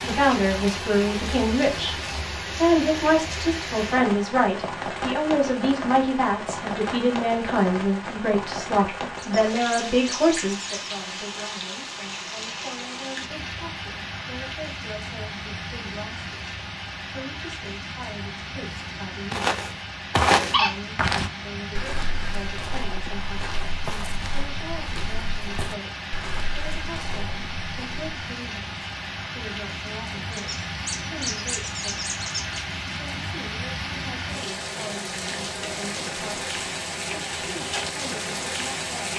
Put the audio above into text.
The founder was poor and became rich. And if my statistical friend is right, the owners of these mighty bats have defeated mankind with great slaughter. Then there are big horses that run big lions, and there are big foxes. They refer to ourselves as big rascals, for each estate hired its host by the year. They were the rich, or the tenants and hospitals, and the majority were actually slaves. There was a housewife, who lived pretty much. She was also a lot of good, and a great slave.